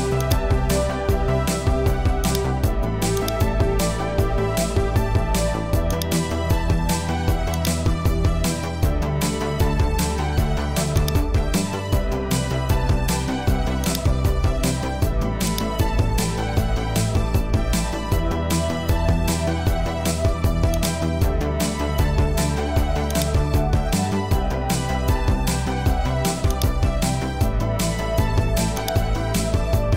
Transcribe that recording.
(no speech)